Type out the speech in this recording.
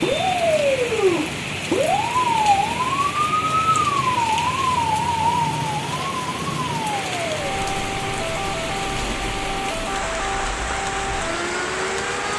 (no speech)